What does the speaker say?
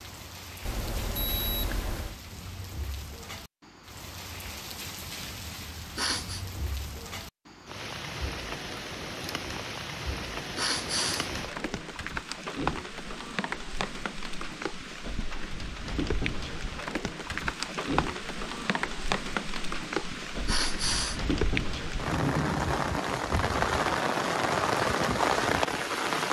(no speech)